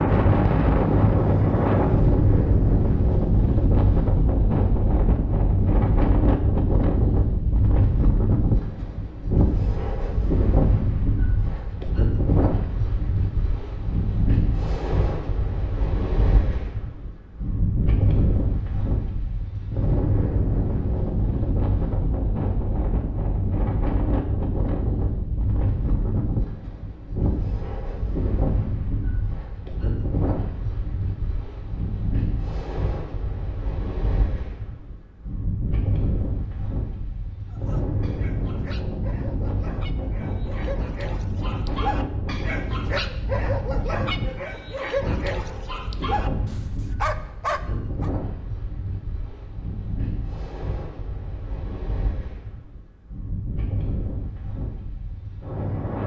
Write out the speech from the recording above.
(no speech)